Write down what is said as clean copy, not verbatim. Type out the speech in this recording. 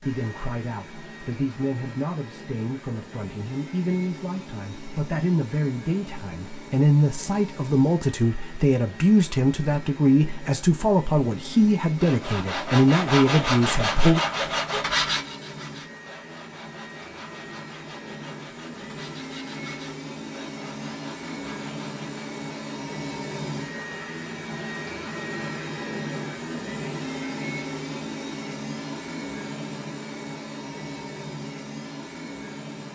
He then cried out that these men had not abstained from affronting him even in his lifetime, but that in the very daytime, and in the sight of the multitude, they had abused him to that degree as to fall upon what he had dedicated, and in that way of abuse had pulled